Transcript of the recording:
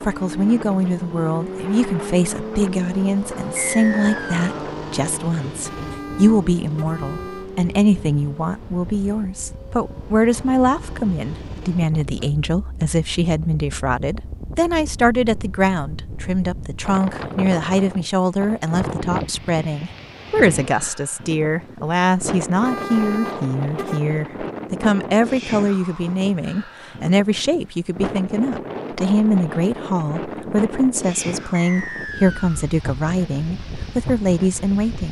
Freckles, when you go into the world, if you can face a big audience and sing like that just once, you will be immortal, and anything you want will be yours. But where does my laugh come in? Demanded the angel, as if she had been defrauded. Then I started at the ground, trimmed up the trunk near the height of me shoulder, and left the top spreading. Where is Augustus, dear? Alas, he's not here. They come every color you could be naming, and every shape you could be thinking up. To him in the great hall, where the princess was playing Here Comes a Duke a-Riding, with her ladies in waiting.